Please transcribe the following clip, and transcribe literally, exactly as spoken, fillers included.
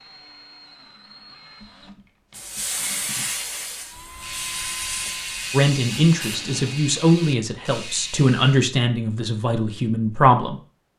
Rent and interest is of use only as it helps to an understanding of this vital human problem.